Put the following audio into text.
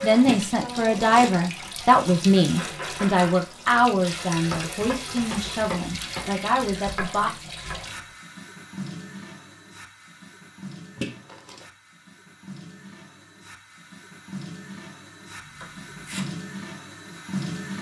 Then they sent for a diver. That was me. And I worked hours down there, hoisting and shoveling, like I was at the bottom.